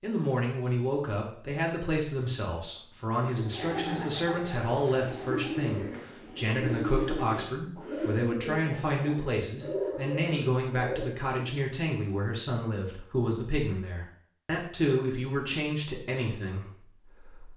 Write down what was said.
In the morning, when he woke up, they had the place to themselves, for on his instructions the servants had all left first thing, Janet and the cook to Oxford, where they would try and find new places, and Nanny going back to the cottage near Tangley where her son lived, who was the pigman there. That too, if you were changed to anything.